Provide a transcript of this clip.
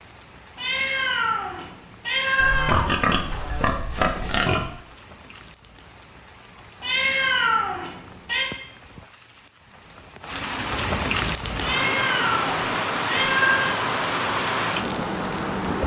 (no speech)